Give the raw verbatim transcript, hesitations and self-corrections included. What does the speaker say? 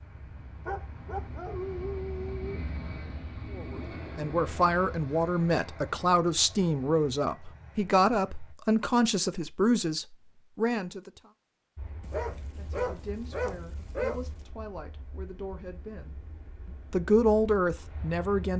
And where fire and water met, a cloud of steam rose up. He got up, unconscious of his bruises, ran to the top, and saw a dim square of palest twilight where the door had been. The good old earth never again